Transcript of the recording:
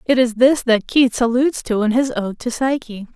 It is this that Keats alludes to in his Ode to Psyche.